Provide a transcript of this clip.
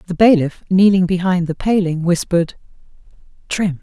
The bailiff, kneeling behind the paling, whispered, "Trim."